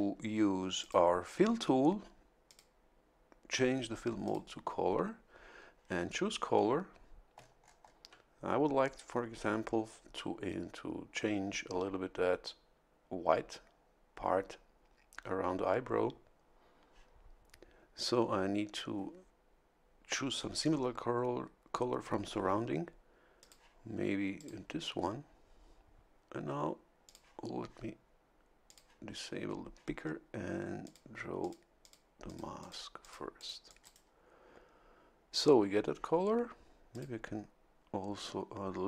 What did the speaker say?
use our fill tool, change the fill mode to color and choose color. I would like, for example, to change a little bit that white part around the eyebrow. So I need to choose some similar color from surrounding, maybe this one. And now let me disable the picker and draw the mask first. So we get that color. Maybe I can also add a